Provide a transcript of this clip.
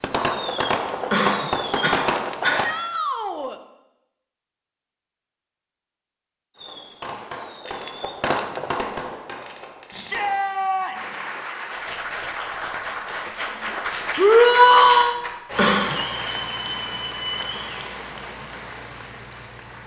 (no speech)